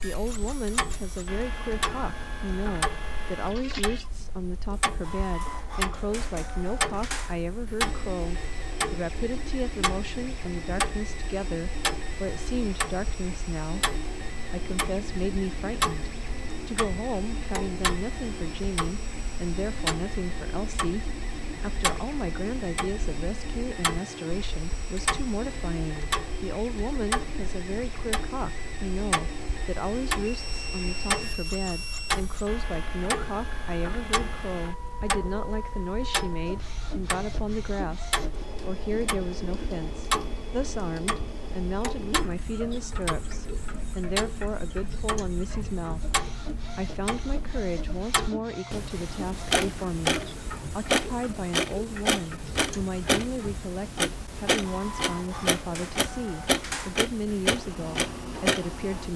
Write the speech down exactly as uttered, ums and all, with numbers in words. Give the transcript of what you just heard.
The old woman has a very queer cock, you know, that always roosts on the top of her bed, and crows like no cock I ever heard crow. The rapidity of the motion and the darkness together, for it seemed darkness now, I confess made me frightened. To go home, having done nothing for Jamie, and therefore nothing for Elsie, after all my grand ideas of rescue and restoration, was too mortifying. The old woman has a very queer cock, you know, that always roosts on the top of her bed, and crows like no cock I ever heard crow. I did not like the noise she made, and got up on the grass, for here there was no fence. Thus armed, and mounted with my feet in the stirrups, and therefore a good pull on Missy's mouth, I found my courage once more equal to the task before me, occupied by an old woman, whom I dimly recollected having once gone with my father to see, a good many years ago, as it appeared to me.